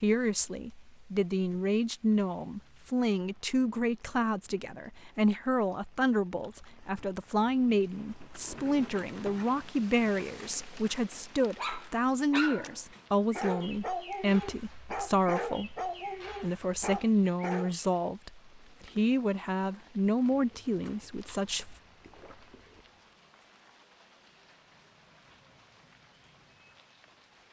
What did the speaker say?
Furiously did the enraged gnome fling two great clouds together, and hurl a thunderbolt after the flying maiden, splintering the rocky barriers which had stood 1,000 years. All was lonely, empty, sorrowful, and the forsaken gnome resolved that he would have no more dealings with such